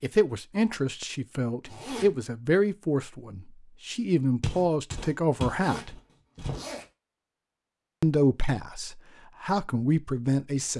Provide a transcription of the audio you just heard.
If it was interest she felt, it was a very forced one. She even paused to take off her hat. Window pass. How can we prevent a